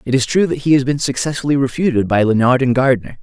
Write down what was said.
It is true that he has been successfully refuted by Leonard and Gardner,